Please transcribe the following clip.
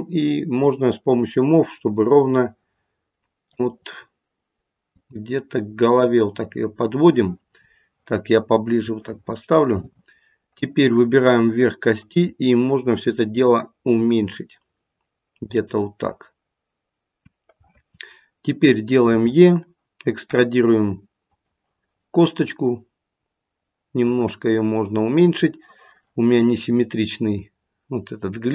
И можно с помощью мов, чтобы ровно вот где-то к голове вот так ее подводим. Так, я поближе вот так поставлю. Теперь выбираем верх кости, и можно все это дело уменьшить. Где-то вот так. Теперь делаем Е, экстрадируем косточку. Немножко ее можно уменьшить. У меня несимметричный вот этот глиф.